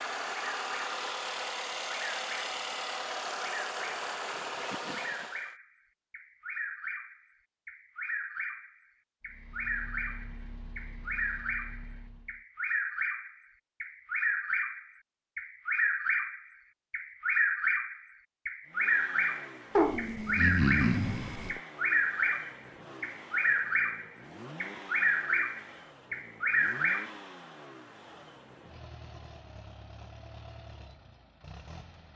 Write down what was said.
(no speech)